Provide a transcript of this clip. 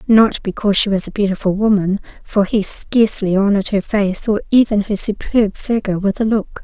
not because she was a beautiful woman, for he scarcely honoured her face or even her superb figure with a look.